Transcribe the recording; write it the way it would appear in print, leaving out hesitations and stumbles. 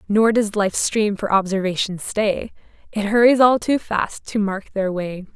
Nor does life stream for observation stay. It hurries all too fast to mark their way.